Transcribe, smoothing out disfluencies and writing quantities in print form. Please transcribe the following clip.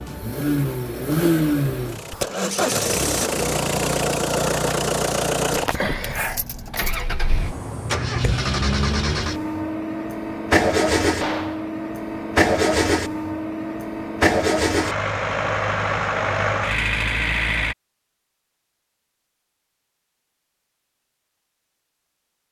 (no speech)